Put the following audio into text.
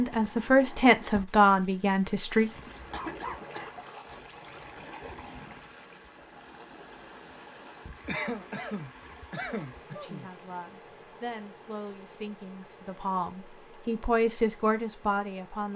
As the first tints of dawn began to streak then slowly sinking to the palm, he poised his gorgeous body upon